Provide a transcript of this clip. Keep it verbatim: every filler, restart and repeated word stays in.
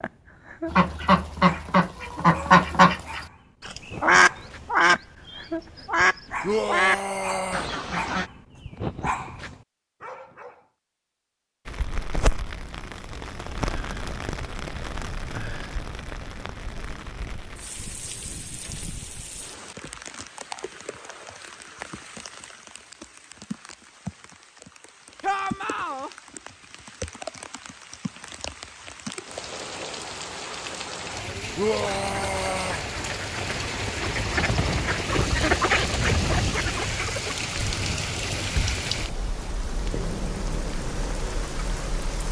(no speech)